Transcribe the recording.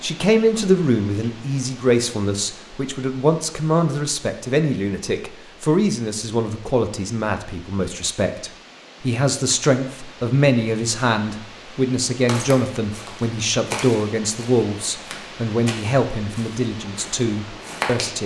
She came into the room with an easy gracefulness which would at once command the respect of any lunatic, for easiness is one of the qualities mad people most respect. He has the strength of many of his hand, witness again Jonathan when he shut the door against the wolves, and when he help him from the diligence too.